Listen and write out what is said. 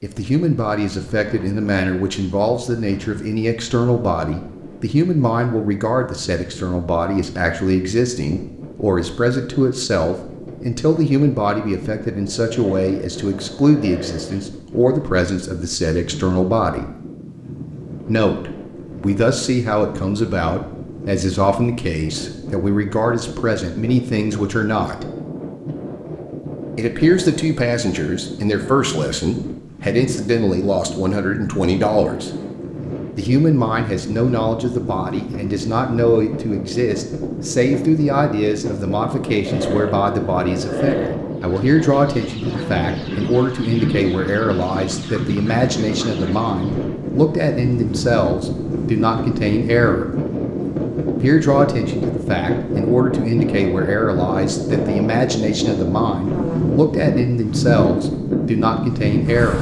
If the human body is affected in a manner which involves the nature of any external body, the human mind will regard the said external body as actually existing, or as present to itself, until the human body be affected in such a way as to exclude the existence or the presence of the said external body. Note, we thus see how it comes about, as is often the case, that we regard as present many things which are not. It appears the two passengers, in their first lesson, had incidentally lost $120. The human mind has no knowledge of the body and does not know it to exist save through the ideas of the modifications whereby the body is affected. I will here draw attention to the fact, in order to indicate where error lies, that the imagination of the mind, looked at in themselves, do not contain error. Here draw attention to the fact, in order to indicate where error lies, that the imagination of the mind, looked at in themselves, do not contain error.